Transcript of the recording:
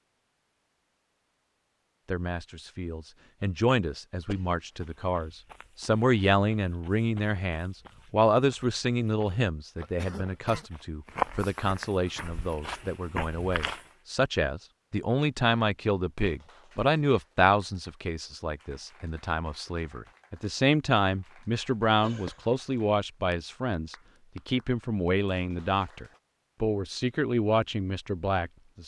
their master's fields and joined us as we marched to the cars. Some were yelling and wringing their hands, while others were singing little hymns that they had been accustomed to for the consolation of those that were going away, such as, "The only time I killed a pig," but I knew of thousands of cases like this in the time of slavery. At the same time, Mr. Brown was closely watched by his friends to keep him from waylaying the doctor. Both were secretly watching Mr. Black, the